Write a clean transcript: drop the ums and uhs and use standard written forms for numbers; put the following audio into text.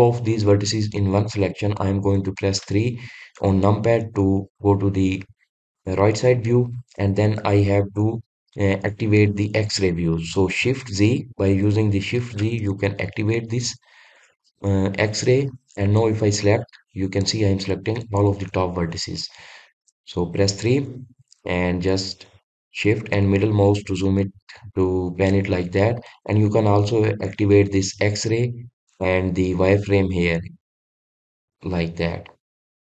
of these vertices in one selection, I am going to press 3 on numpad to go to the right side view, and then I have to activate the X-ray view. So Shift Z, by using the Shift Z, you can activate this X-ray. And now if I select, you can see I am selecting all of the top vertices. So press 3 and just Shift and middle mouse to zoom it, to pan it like that. And you can also activate this X-ray and the wireframe here like that.